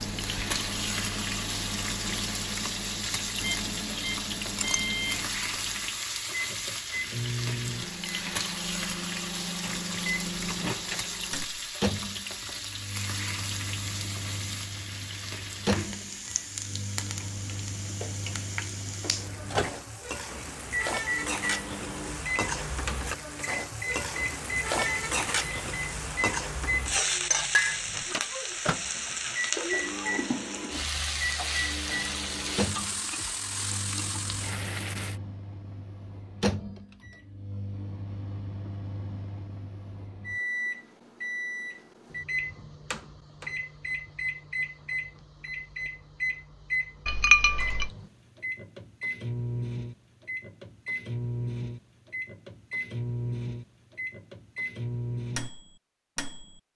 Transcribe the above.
(no speech)